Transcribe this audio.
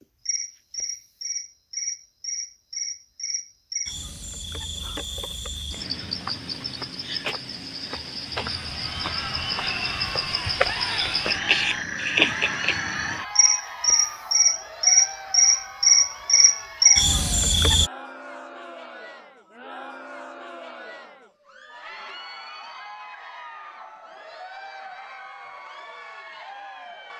(no speech)